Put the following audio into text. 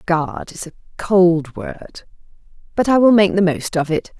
guard is a cold word, but I will make the most of it.